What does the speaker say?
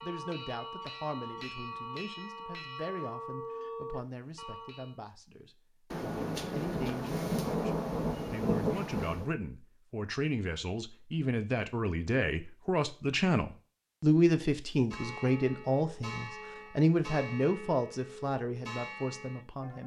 There is no doubt that the harmony between two nations depends very often upon their respective ambassadors. They learned much about Britain, for trading vessels, even at that early day, crossed the Channel. Louis XV was great in all things, and he would have had no faults if flattery had not forced them upon him.